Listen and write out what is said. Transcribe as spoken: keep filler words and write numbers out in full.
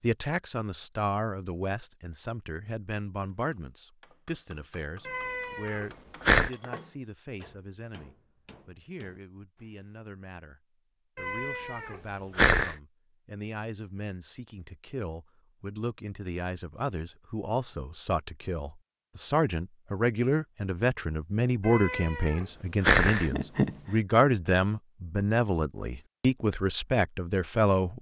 The attacks on the Star of the West and Sumter had been bombardments, distant affairs, where he did not see the face of his enemy. But here it would be another matter. The real shock of battle would come, and the eyes of men seeking to kill would look into the eyes of others who also sought to kill. The sergeant, a regular and a veteran of many border campaigns against the Indians, regarded them benevolently, speak with respect of their fellow